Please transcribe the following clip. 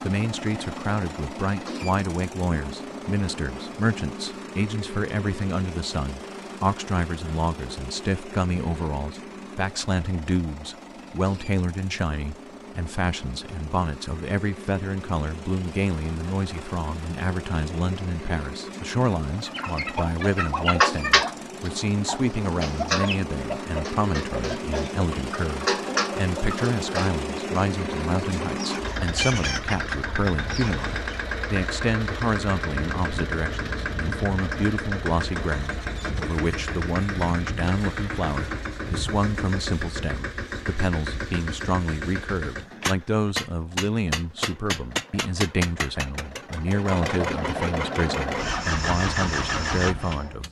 The main streets are crowded with bright, wide-awake lawyers, ministers, merchants, agents for everything under the sun, ox drivers and loggers in stiff, gummy overalls, back-slanting dudes, well-tailored and shiny, and fashions and bonnets of every feather and color bloom gaily in the noisy throng and advertise London and Paris. The shorelines, marked by a ribbon of white sand, were seen sweeping around many a bay and a promontory in an elegant curve, and picturesque islands rising to mountain heights, and some of them capped with curling cumuli. They extend horizontally in opposite directions and form a beautiful glossy ground, over which the one large down-looking flower is swung from a simple stem, the petals being strongly recurved, like those of Lilium superbum. He is a dangerous animal, a near relative of the famous grizzly, and wise hunters are very fond of